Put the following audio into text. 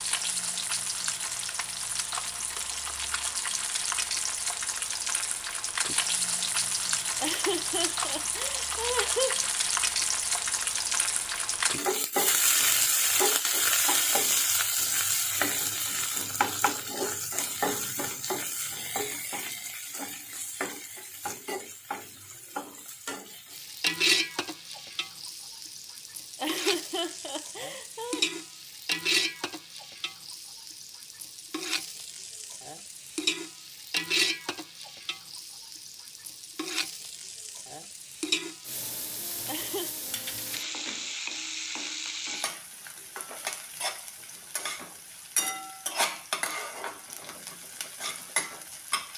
(no speech)